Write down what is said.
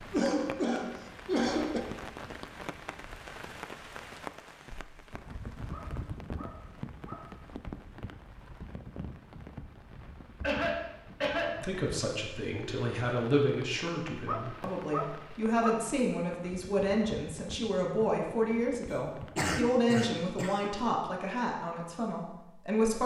Think of such a thing till he had a living assured to him. Probably. You haven't seen one of these wood engines since you were a boy 40 years ago. The old engine with a wide top like a hat on its funnel, and was